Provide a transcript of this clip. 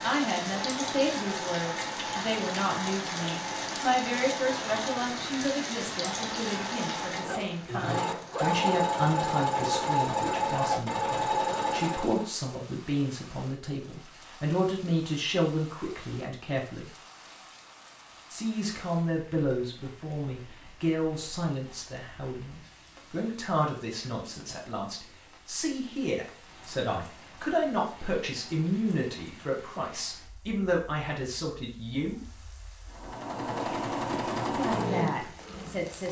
I had nothing to say to these words. They were not new to me. My very first recollections of existence included hints of the same kind. When she had untied the string which fastened the harp, she poured some of the beans upon the table, and ordered me to shell them quickly and carefully. Seas calm their billows before me, gales silence their howlings. Growing tired of this nonsense at last, "See here," said I, "could I not purchase immunity for a price, even though I had assaulted you?" "Like that," said Sis.